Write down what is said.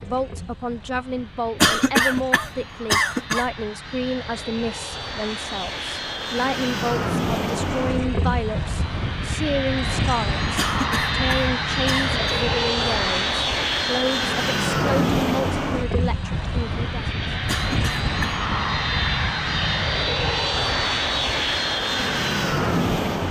bolt upon javelin bolt, and ever more thickly lightnings green as the mists themselves. Lightning bolts of destroying violets, searing scarlets, tearing chains of withering yellows, globes of exploding multicoloured electric incandescence.